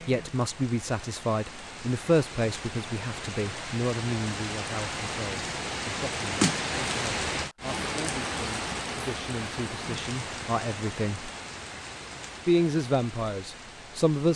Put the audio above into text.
Yet must we be satisfied in the first place because we have to be, no other means we at our control. After all these things, tradition and superstition are everything. Beings as vampires. Some of us